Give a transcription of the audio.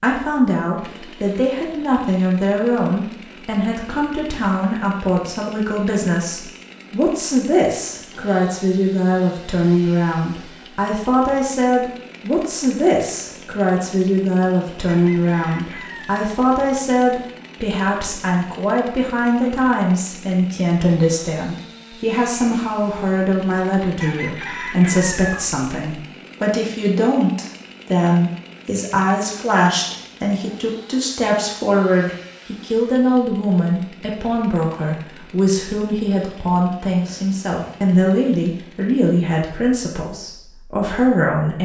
I found out that they had nothing of their own, and had come to town upon some legal business. "What's this?" cried Svidrigaïlov, turning round. "I thought I said..." "What's this?" cried Svidrigaïlov, turning round. "I thought I said..." "Perhaps I'm quite behind the times and can't understand. He has somehow heard of my letter to you and suspects something. But if you don't, then..." His eyes flashed and he took 2 steps forward. He killed an old woman, a pawnbroker, with whom he had pawned things himself. And the lady really had principles of her own